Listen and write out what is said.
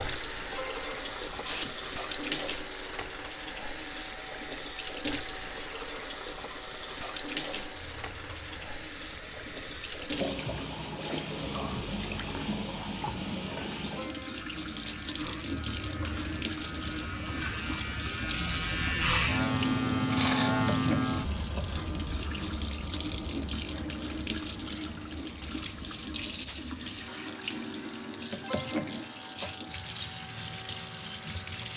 (no speech)